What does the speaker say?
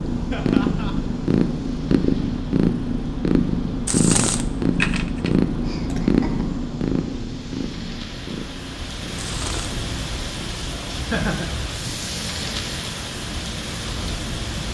(no speech)